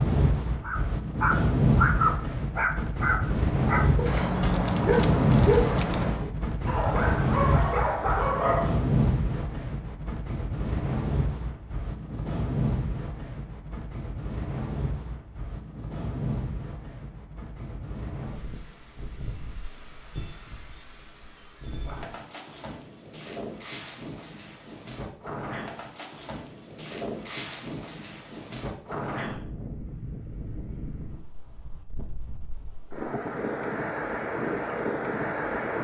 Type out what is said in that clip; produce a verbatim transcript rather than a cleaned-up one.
(no speech)